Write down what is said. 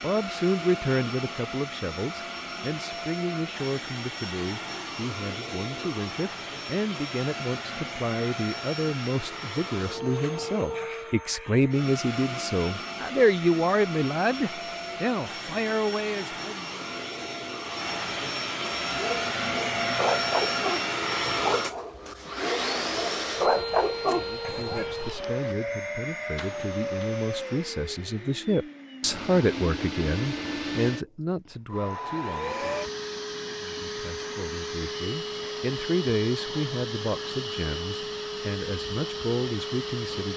Bob soon returned with a couple of shovels, and springing ashore from the canoe, he handed one to Winthrop, and began at once to ply the other most vigorously himself, exclaiming as he did so, "There you are, my lad. Now fire away as hard as you can." Perhaps the Spaniard had penetrated to the innermost recesses of the ship. Hard at work again, and not to dwell too long upon it, we pass forward briefly. In 3 days we had the box of gems, and as much gold as we considered